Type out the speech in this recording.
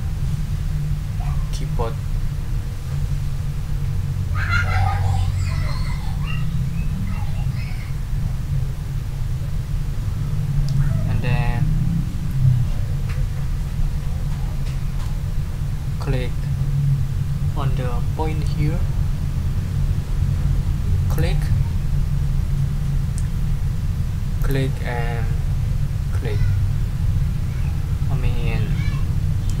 keyboard. And then click on the point here, click and click.